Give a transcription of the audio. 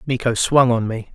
Miko swung on me,